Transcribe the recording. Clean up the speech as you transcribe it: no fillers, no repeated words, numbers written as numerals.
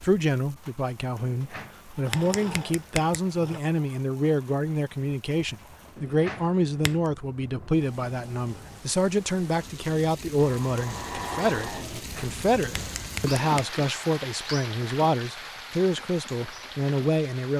"True, General," replied Calhoun, "but if Morgan can keep thousands of the enemy in the rear guarding their communication, the great armies of the North will be depleted by that number." The sergeant turned back to carry out the order, muttering, "Confederate? Confederate?" From the house gushed forth a spring whose waters, clear as crystal, ran away in a river